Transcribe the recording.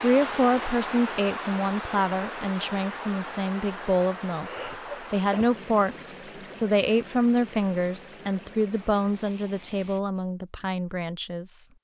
3 or 4 persons ate from one platter and drank from the same big bowl of milk. They had no forks, so they ate from their fingers and threw the bones under the table among the pine branches.